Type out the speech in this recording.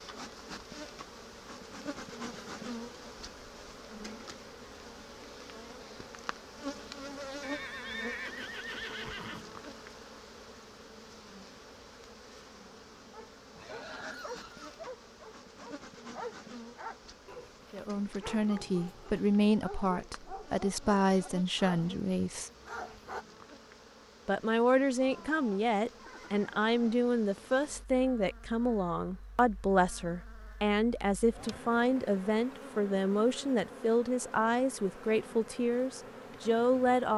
Their own fraternity, but remain apart, a despised and shunned race. But my orders ain't come yet, and I'm doing the first thing that come along. God bless her. And, as if to find a vent for the emotion that filled his eyes with grateful tears, Joe led off.